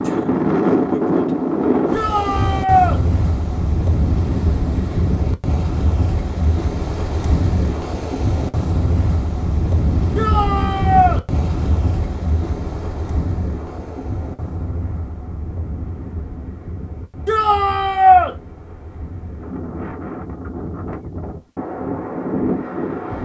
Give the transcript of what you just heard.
(no speech)